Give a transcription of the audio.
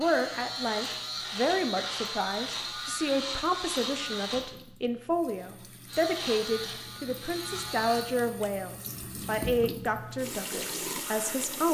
were, at length, very much surprised to see a pompous edition of it in folio, dedicated to the Princess Dowager of Wales, by a Dr. Douglas, as his own.